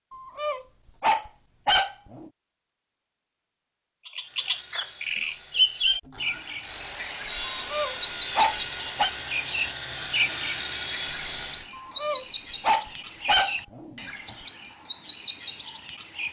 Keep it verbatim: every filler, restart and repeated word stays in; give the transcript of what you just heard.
(no speech)